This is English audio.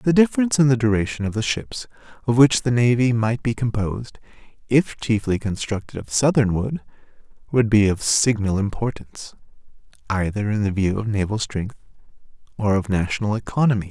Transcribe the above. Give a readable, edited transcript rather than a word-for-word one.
The difference in the duration of the ships of which the navy might be composed, if chiefly constructed of southern wood, would be of signal importance, either in the view of naval strength or of national economy.